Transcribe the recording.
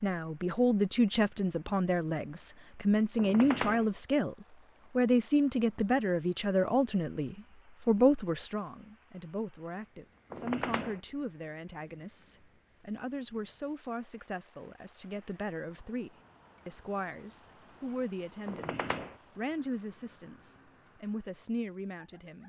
Now behold the two chieftains upon their legs, commencing a new trial of skill, where they seemed to get the better of each other alternately, for both were strong, and both were active. Some conquered 2 of their antagonists, and others were so far successful as to get the better of 3. The squires, who were the attendants, ran to his assistance, and with a sneer remounted him.